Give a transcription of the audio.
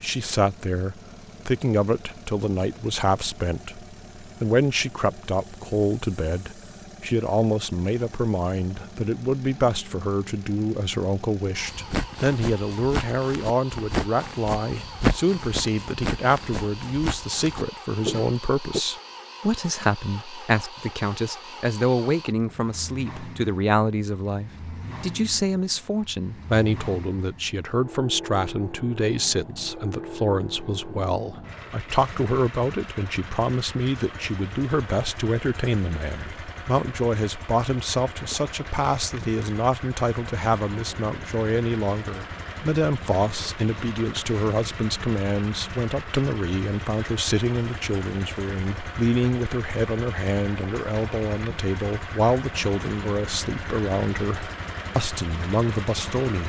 She sat there, thinking of it till the night was half spent, and when she crept up cold to bed, she had almost made up her mind that it would be best for her to do as her uncle wished. Then he had allured Harry on to a direct lie, and soon perceived that he could afterward use the secret for his own purpose. "What has happened?" asked the Countess, as though awakening from a sleep to the realities of life. "Did you say a misfortune?" Fanny told him that she had heard from Stratton 2 days since, and that Florence was well. I talked to her about it, and she promised me that she would do her best to entertain the man. Mountjoy has brought himself to such a pass that he is not entitled to have a Miss Mountjoy any longer. Madame Foss, in obedience to her husband's commands, went up to Marie and found her sitting in the children's room, leaning with her head on her hand and her elbow on the table, while the children were asleep around her. Austen, among the Bostonians,